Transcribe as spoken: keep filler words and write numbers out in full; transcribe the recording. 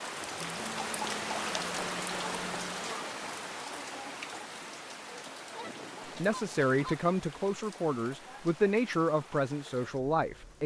Necessary to come to closer quarters with the nature of present social life.